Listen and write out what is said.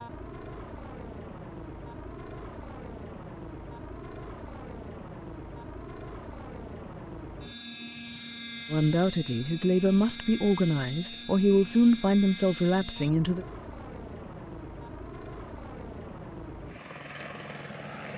Undoubtedly, his labor must be organized, or he will soon find himself relapsing into the